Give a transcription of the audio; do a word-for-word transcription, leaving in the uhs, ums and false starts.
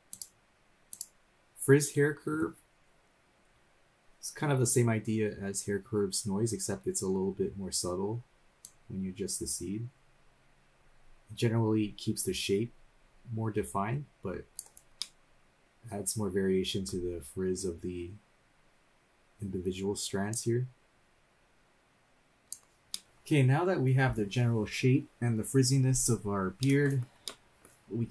Frizz hair curve. It's kind of the same idea as hair curves noise, except it's a little bit more subtle when you adjust the seed. It generally keeps the shape more defined, but adds more variation to the frizz of the individual strands here. Okay, now that we have the general shape and the frizziness of our beard, we